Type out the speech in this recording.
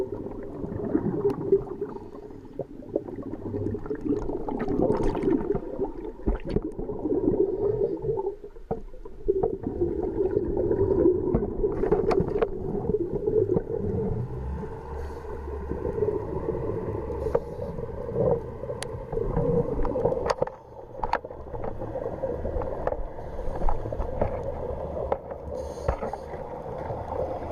(no speech)